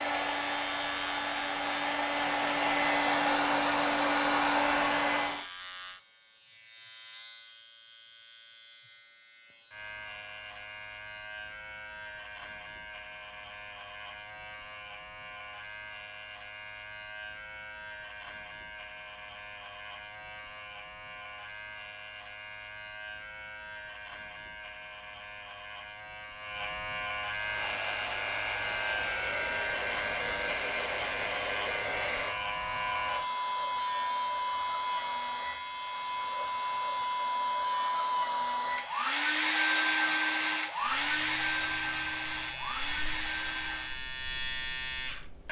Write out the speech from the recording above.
(no speech)